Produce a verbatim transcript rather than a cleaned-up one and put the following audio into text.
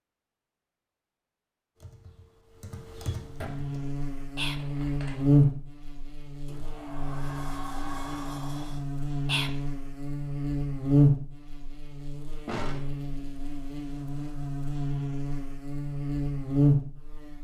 (no speech)